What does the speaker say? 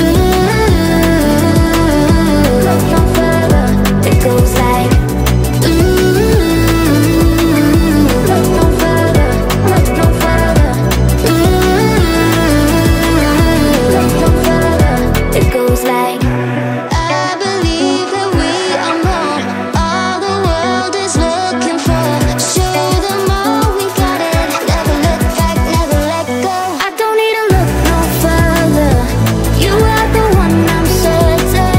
It goes like